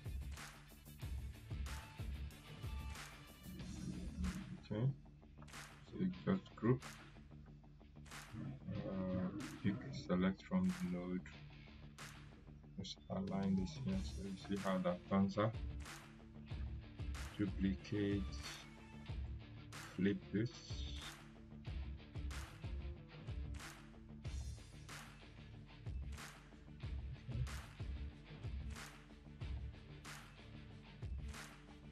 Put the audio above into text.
Okay, select group, select from the node, just align this here so you see how that turns out. Duplicate, flip this,